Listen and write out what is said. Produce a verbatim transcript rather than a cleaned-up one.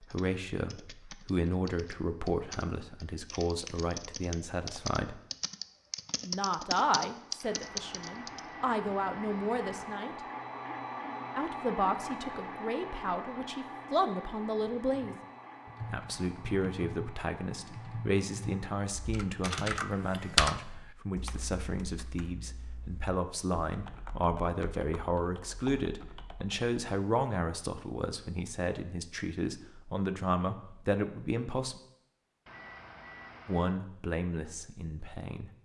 Horatio, who in order to report Hamlet and his cause aright to the unsatisfied. Not I, said the fisherman. I go out no more this night. Out of the box he took a grey powder which he flung upon the little blaze. Absolute purity of the protagonist raises the entire scheme to a height of romantic art from which the sufferings of Thebes and Pelops' line are by their very horror excluded, and shows how wrong Aristotle was when he said in his treatise on the drama that it would be impossible. One blameless in pain.